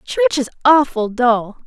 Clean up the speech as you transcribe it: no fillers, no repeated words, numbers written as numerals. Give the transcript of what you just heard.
Church is awful dull.